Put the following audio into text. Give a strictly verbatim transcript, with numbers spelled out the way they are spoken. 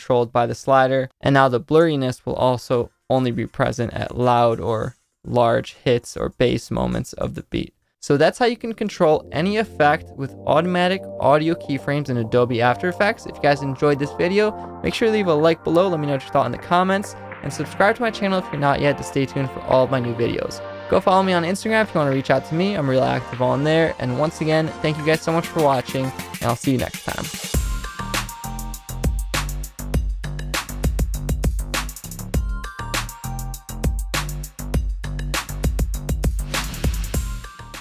controlled by the slider. And now the blurriness will also only be present at loud or large hits or bass moments of the beat. So that's how you can control any effect with automatic audio keyframes in Adobe After Effects. If you guys enjoyed this video, make sure to leave a like below, let me know what you thought in the comments, and subscribe to my channel if you're not yet to stay tuned for all of my new videos. Go follow me on Instagram if you want to reach out to me. I'm really active on there. And once again, thank you guys so much for watching, and I'll see you next time.